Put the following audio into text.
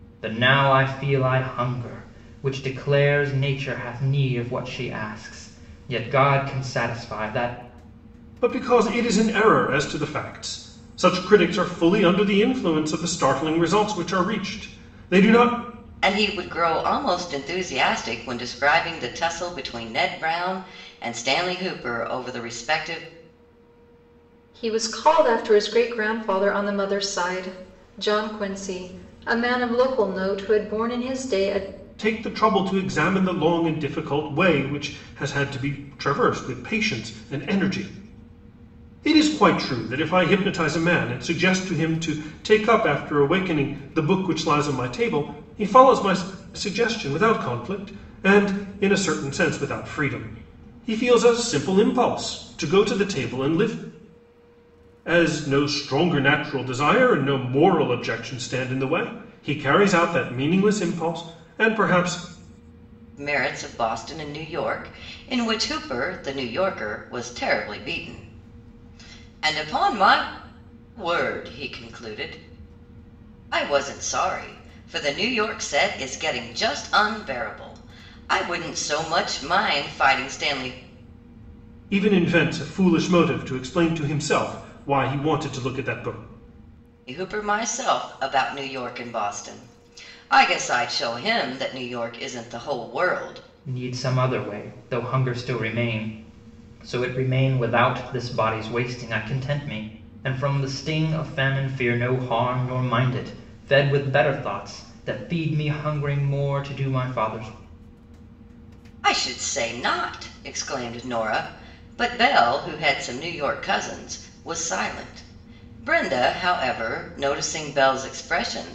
The now I feel I hunger, which declares nature hath need of what she asks, yet God can satisfy that. But because it is in error as to the facts, such critics are fully under the influence of the startling results which are reached. They do not... And he would grow almost enthusiastic when describing the tussle between Ned Brown and Stanley Hooper over the respective... He was called after his great-grandfather on the mother's side, John Quincy, a man of local note who had borne in his day Take the trouble to examine the long and difficult way which has had to be traversed with patience and energy. It is quite true that if I hypnotize a man and suggest to him to take up after awakening the book which lies on my table, he follows my suggestion without conflict and, in a certain sense, without freedom. He feels a simple impulse to go to the table and lift. As no stronger natural desire and no moral objection stand in the way, he carries out that meaningless impulse and perhaps merits of Boston and New York, in which Hooper, the New Yorker, was terribly beaten. And upon my word, he concluded, I wasn't sorry, for the New York set is getting just unbearable. I wouldn't so much mind fighting Stanley. Even invents a foolish motive to explain to himself why he wanted to look at that book. Hooper myself about New York and Boston. I guess I'd show him that New York isn't the whole world. Need some other way, though hunger still remain. So it remain without this body's wasting, I content me, and from the sting of famine fear no harm nor mind it, fed with better thoughts, that feed me hungering more to do my Father's. I should say not, exclaimed Nora, but Belle, who had some New York cousins, was silent. Brenda, however, noticing Belle's expression,